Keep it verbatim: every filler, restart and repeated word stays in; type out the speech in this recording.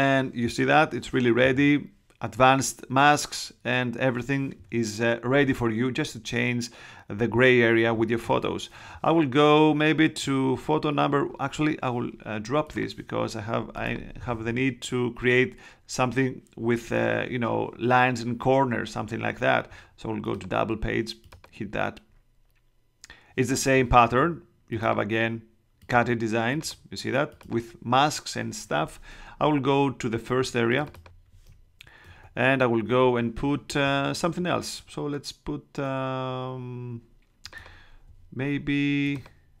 And you see that it's really ready. Advanced masks and everything is uh, ready for you just to change the gray area with your photos. I will go maybe to photo number. Actually, I will uh, drop this because I have I have the need to create something with uh, you know, lines and corners, something like that. So we'll go to double page, hit that. It's the same pattern. You have again cutted designs. You see that with masks and stuff. I will go to the first area. And I will go and put uh, something else. So let's put um, maybe